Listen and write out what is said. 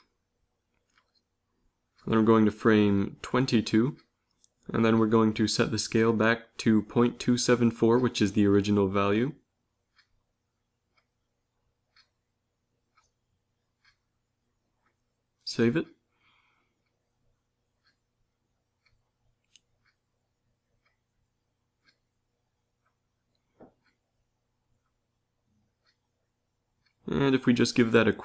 Then we're going to frame 22, and then we're going to set the scale back to 0.274, which is the original value. Save it. And if we just give that a